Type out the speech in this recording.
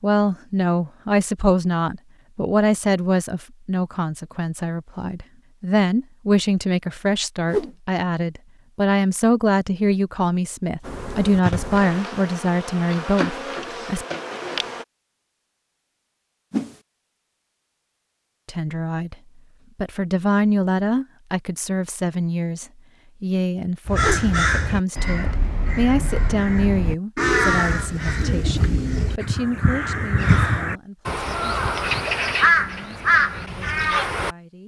Well, no, I suppose not. But what I said was of no consequence, I replied. Then, wishing to make a fresh start, I added, but I am so glad to hear you call me Smith. I do not aspire or desire to marry both. Tender-eyed. But for divine Yoletta, I could serve 7 years, yea, and 14 if it comes to it. May I sit down near you? Said I with some hesitation. But she encouraged me with a smile and